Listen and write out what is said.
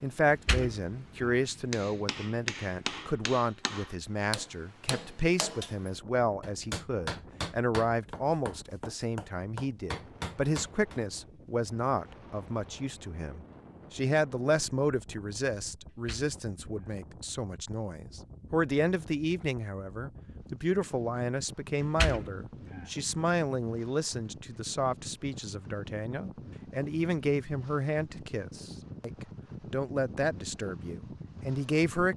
In fact, Mazen, curious to know what the mendicant could want with his master, kept pace with him as well as he could, and arrived almost at the same time he did. But his quickness was not of much use to him. She had the less motive to resist. Resistance would make so much noise. Toward the end of the evening, however, the beautiful lioness became milder. She smilingly listened to the soft speeches of D'Artagnan, and even gave him her hand to kiss. Like, "Don't let that disturb you." And he gave her a